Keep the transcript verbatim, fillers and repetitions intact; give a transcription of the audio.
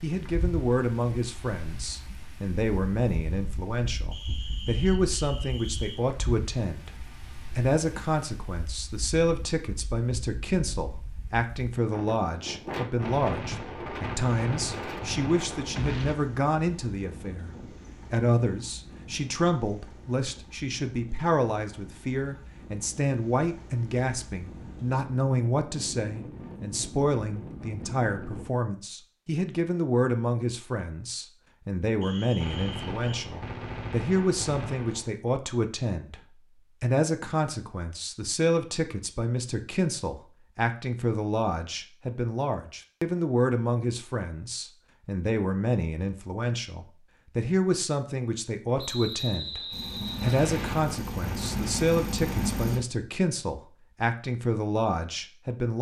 He had given the word among his friends, and they were many and influential, that here was something which they ought to attend. And as a consequence, the sale of tickets by Mister Kinsel, acting for the lodge, had been large. At times, she wished that she had never gone into the affair. At others, she trembled lest she should be paralyzed with fear and stand white and gasping, not knowing what to say, and spoiling the entire performance. He had given the word among his friends, and they were many and influential, that here was something which they ought to attend. And as a consequence, the sale of tickets by Mister Kinsel, acting for the lodge, had been large. Given the word among his friends, and they were many and influential, that here was something which they ought to attend. And as a consequence, the sale of tickets by Mister Kinsel, acting for the lodge, had been large.